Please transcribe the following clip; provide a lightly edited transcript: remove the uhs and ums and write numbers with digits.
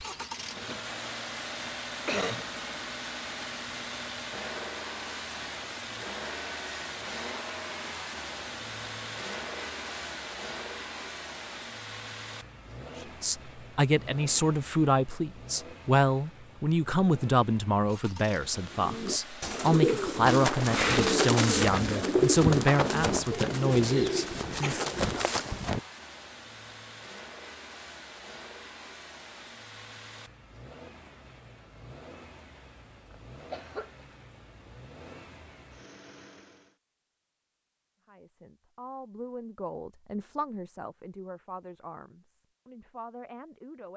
I get any sort of food I please. Well, when you come with Dobbin tomorrow for the bear, said Fox, I'll make a clatter up in that heap of stones yonder, and so when the bear asks what that noise is, Hyacinth, all blue and gold, and flung herself into her father's arms. And father and Udo